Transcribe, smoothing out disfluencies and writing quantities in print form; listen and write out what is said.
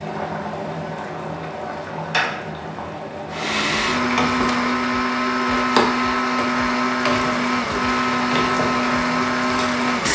(no speech)